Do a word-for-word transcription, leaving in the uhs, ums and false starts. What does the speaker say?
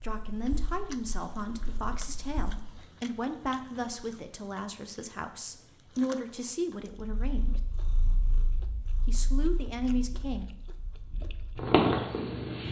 Draken then tied himself onto the fox's tail, and went back thus with it to Lazarus's house, in order to see what it would arrange. He slew the enemy's king,